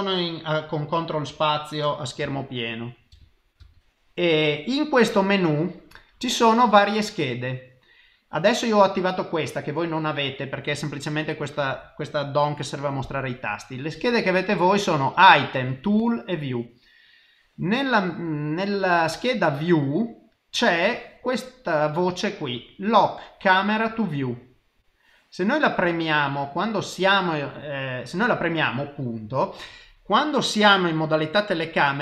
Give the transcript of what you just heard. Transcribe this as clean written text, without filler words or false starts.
con CTRL spazio a schermo pieno. E in questo menu ci sono varie schede. Adesso io ho attivato questa che voi non avete perché è semplicemente questa add-on che serve a mostrare i tasti. Le schede che avete voi sono Item, Tool e View. Nella scheda View c'è questa voce qui, Lock Camera to View. Se noi la premiamo quando siamo in modalità telecamera